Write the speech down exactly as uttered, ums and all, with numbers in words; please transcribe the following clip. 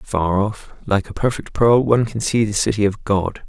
Far off, like a perfect pearl, one can see the city of God,